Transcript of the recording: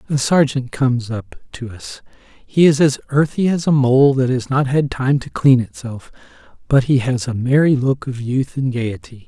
A sergeant comes up to us. He is as earthy as a mole that has not had time to clean itself, but he has a merry look of youth and gaiety.